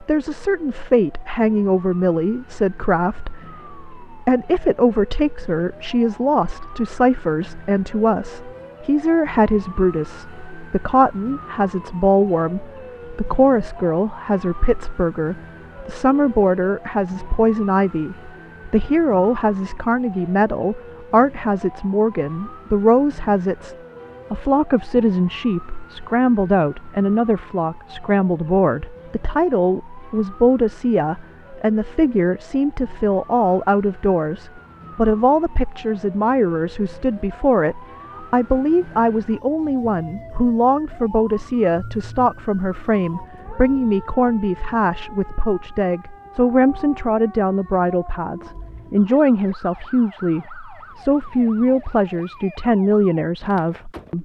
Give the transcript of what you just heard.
"There's a certain fate hanging over Milly," said Kraft, "and if it overtakes her, she is lost to ciphers and to us." Keezer had his Brutus, the cotton has its Ballworm, the chorus girl has her Pittsburgher, the summer boarder has his Poison Ivy, the hero has his Carnegie Medal, art has its Morgan, the rose has its... A flock of citizen sheep scrambled out, and another flock scrambled aboard. The title was Boadicea, and the figure seemed to fill all out of doors. But of all the picture's admirers who stood before it, I believe I was the only one who longed for Boadicea to stalk from her frame, bringing me corned beef hash with poached egg. So Remsen trotted down the bridle paths, enjoying himself hugely. So few real pleasures do 10 millionaires have.